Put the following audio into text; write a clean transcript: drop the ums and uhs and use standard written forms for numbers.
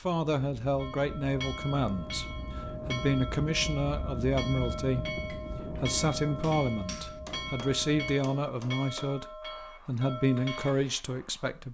Father had held great naval commands, had been a commissioner of the Admiralty, had sat in Parliament, had received the honour of knighthood, and had been encouraged to expect a